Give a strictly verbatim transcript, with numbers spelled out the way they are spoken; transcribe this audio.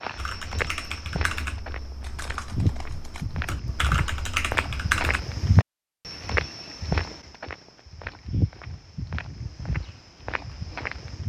(no speech)